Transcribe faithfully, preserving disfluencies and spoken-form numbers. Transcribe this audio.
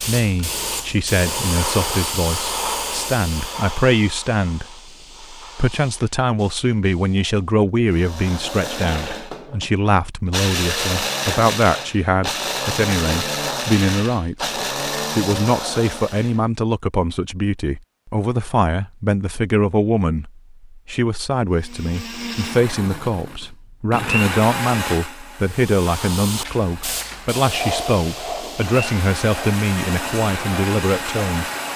Nay, she said in her softest voice, stand, I pray you stand. Perchance the time will soon be when you shall grow weary of being stretched out. And she laughed melodiously. About that she had, at any rate, been in the right. It was not safe for any man to look upon such beauty. Over the fire bent the figure of a woman. She was sideways to me, and facing the corpse, wrapped in a dark mantle that hid her like a nun's cloak. At last she spoke, addressing herself to me in a quiet and deliberate tone.